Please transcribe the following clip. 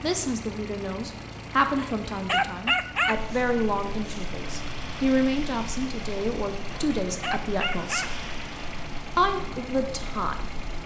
This, as the reader knows, happened from time to time, at very long intervals. He remained absent a day or 2 days at the utmost. "I've the time!"